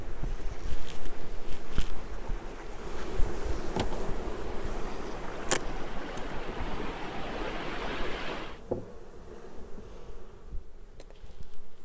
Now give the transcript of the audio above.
(no speech)